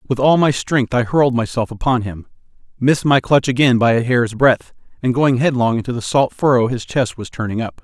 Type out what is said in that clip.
With all my strength I hurled myself upon him, missed my clutch again by a hair's breadth, and going headlong into the salt furrow his chest was turning up.